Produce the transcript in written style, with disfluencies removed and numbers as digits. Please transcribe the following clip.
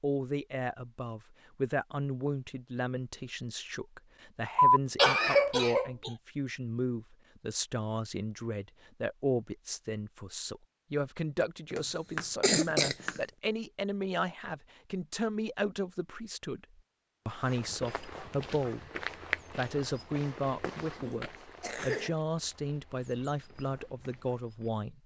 all the air above with their unwonted lamentations shook, the heavens in uproar and confusion move, the stars in dread their orbits then forsook. You have conducted yourself in such a manner that any enemy I have can turn me out of the priesthood. Her honey soft, her bowl, platters of green bark wickerwork, a jar stained by the life-blood of the god of wine,